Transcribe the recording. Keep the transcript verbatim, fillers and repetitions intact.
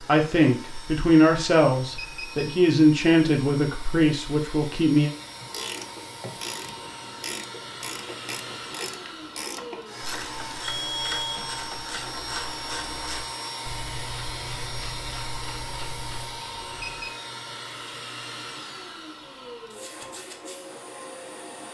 I think, between ourselves, that he is enchanted with a caprice which will keep me...